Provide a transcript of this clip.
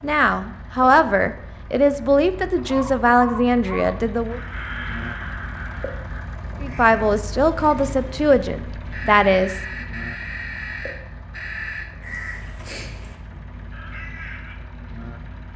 Now, however, it is believed that the Jews of Alexandria did the work. The Greek Bible is still called the Septuagint, that is,